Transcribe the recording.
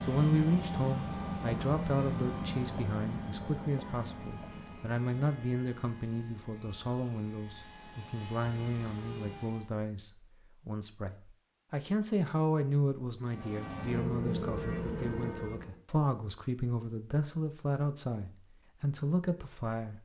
So when we reached home, I dropped out of the chase behind as quickly as possible, that I might not be in their company before those hollow windows, looking blindly on me like closed eyes, once bright. I can't say how I knew it was my dear mother's coffin that they went to look at. Fog was creeping over the desolate flat outside, and to look at the fire